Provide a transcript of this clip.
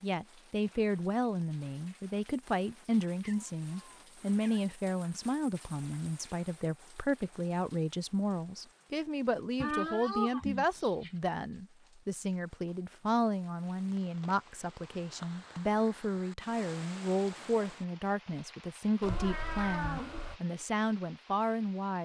Yet they fared well in the main, for they could fight and drink and sing, and many a fair one smiled upon them in spite of their perfectly outrageous morals. "Give me but leave to hold the empty vessel, then," the singer pleaded, falling on one knee in mock supplication. The bell for retiring rolled forth in the darkness with a single deep clang, and the sound went far and wide